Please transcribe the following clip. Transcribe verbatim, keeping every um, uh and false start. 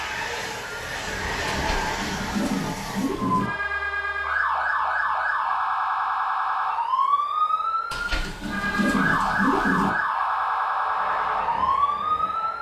(no speech)